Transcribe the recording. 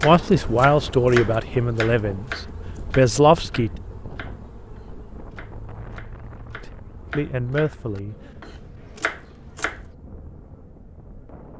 What's this wild story about him and the Levins? Veslovsky and mirthfully